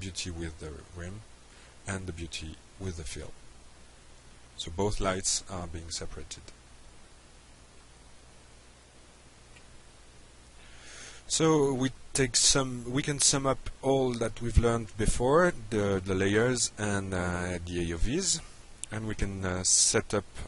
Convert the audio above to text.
beauty with the rim and the beauty with the fill. So both lights are being separated. So we can sum up all that we've learned before, the layers and the AOVs, and we can set up